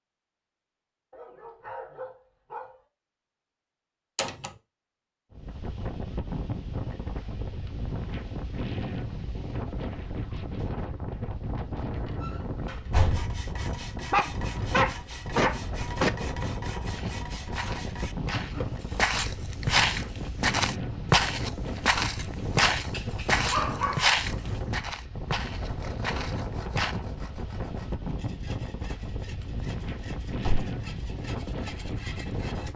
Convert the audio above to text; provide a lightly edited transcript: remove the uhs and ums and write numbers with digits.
(no speech)